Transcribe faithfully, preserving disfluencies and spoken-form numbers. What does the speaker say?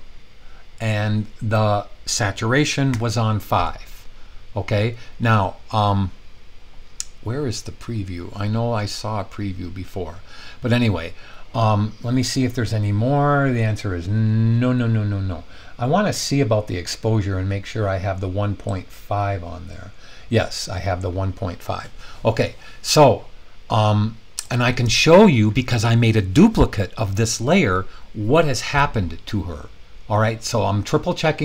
and the saturation was on five. Okay, now um, where is the preview? I know I saw a preview before, but anyway, um, let me see if there's any more. The answer is no, no, no, no, no. I want to see about the exposure and make sure I have the one point five on there. Yes, I have the one point five. Okay, so um, and I can show you, because I made a duplicate of this layer, what has happened to her. All right, so I'm triple checking